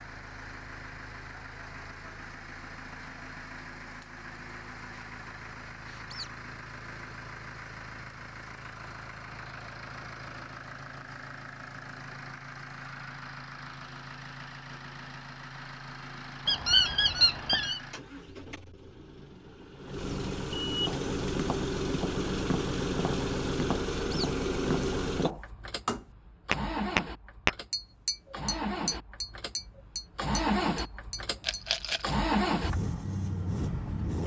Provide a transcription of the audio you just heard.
(no speech)